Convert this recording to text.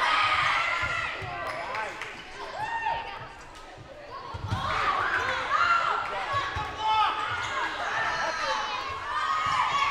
(no speech)